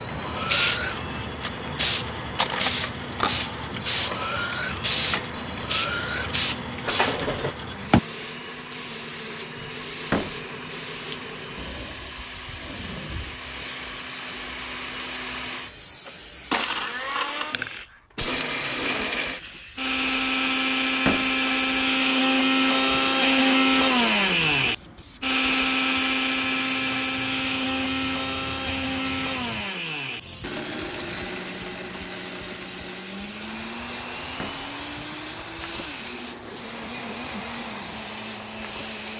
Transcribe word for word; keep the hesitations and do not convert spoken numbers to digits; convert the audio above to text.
(no speech)